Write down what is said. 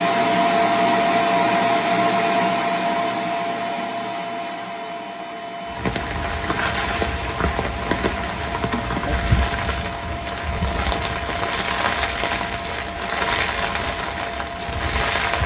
(no speech)